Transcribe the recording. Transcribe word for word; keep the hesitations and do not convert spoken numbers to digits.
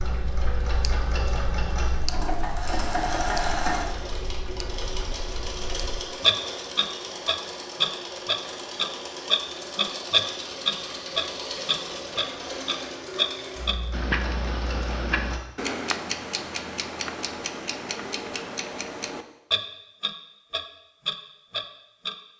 (no speech)